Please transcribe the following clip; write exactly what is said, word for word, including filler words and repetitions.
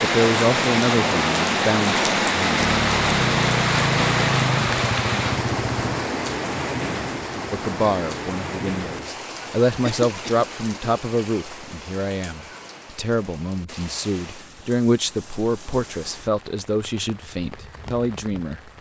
But there was also another thing found. Broke a bar of one of the windows. I let myself drop from the top of a roof, and here I am. A terrible moment ensued, during which the poor portress felt as though she should faint. Jolly dreamer!